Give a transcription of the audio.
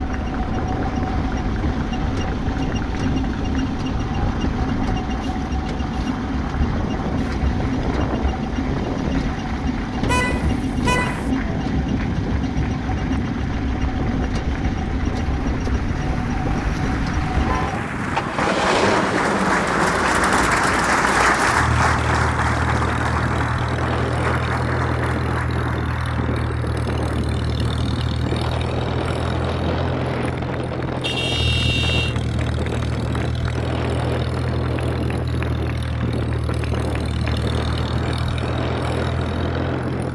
(no speech)